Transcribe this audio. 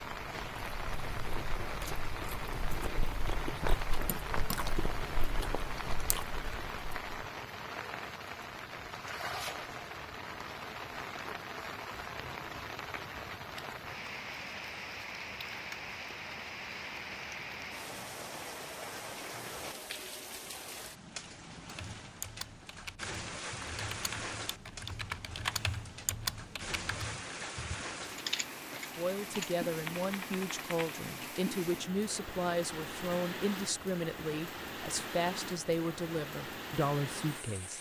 Boiled together in one huge cauldron, into which new supplies were thrown indiscriminately as fast as they were delivered. $1 suitcase.